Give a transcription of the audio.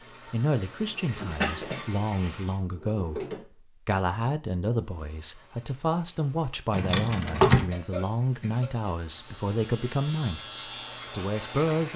In early Christian times, long, long ago, Galahad and other boys had to fast and watch by their armor during the long night hours before they could become knights, to wear spurs